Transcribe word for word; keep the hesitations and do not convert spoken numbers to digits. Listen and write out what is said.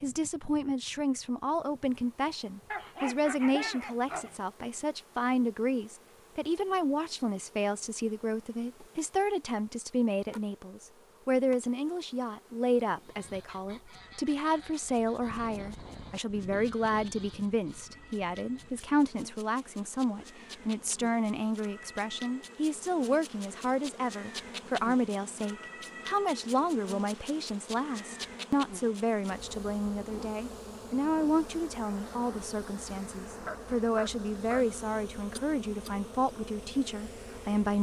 His disappointment shrinks from all open confession. His resignation collects itself by such fine degrees that even my watchfulness fails to see the growth of it. His third attempt is to be made at Naples, where there is an English yacht laid up, as they call it, to be had for sale or hire. I shall be very glad to be convinced, he added, his countenance relaxing somewhat in its stern and angry expression. He is still working as hard as ever, for Armadale's sake. How much longer will my patience last? Not so very much to blame the other day. Now I want you to tell me all the circumstances, for though I should be very sorry to encourage you to find fault with your teacher, I am by